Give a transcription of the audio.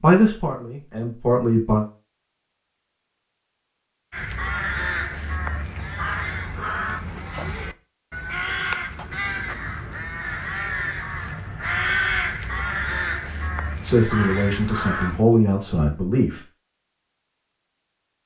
by this partly, and partly by system in relation to something wholly outside belief.